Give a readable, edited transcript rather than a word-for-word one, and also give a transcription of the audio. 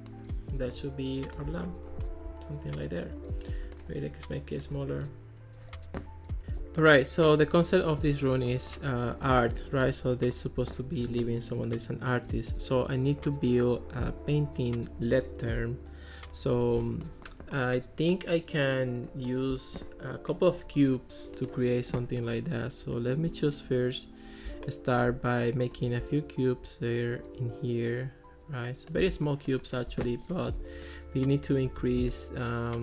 That should be our lamp, something like there. Maybe let's make it smaller. Alright, so the concept of this rune is art, right? So they're supposed to be living someone that's an artist. So I need to build a painting lectern. So I think I can use a couple of cubes to create something like that. So let me just first start by making a few cubes there in here, right? So very small cubes actually, but we need to increase